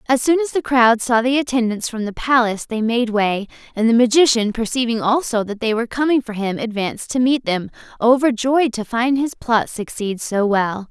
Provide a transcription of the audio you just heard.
As soon as the crowd saw the attendants from the palace, they made way, and the magician, perceiving also that they were coming for him, advanced to meet them, overjoyed to find his plot succeed so well.